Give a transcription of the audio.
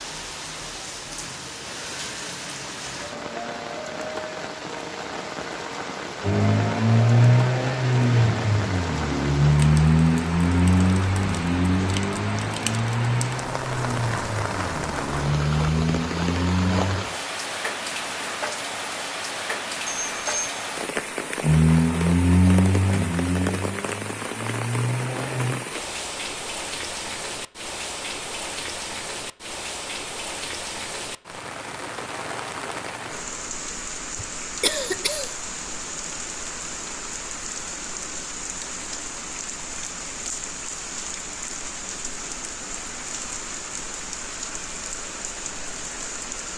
(no speech)